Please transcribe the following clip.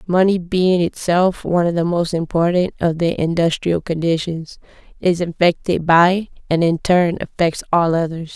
Money being itself one of the most important of the industrial conditions is infected by and in turn affects all others.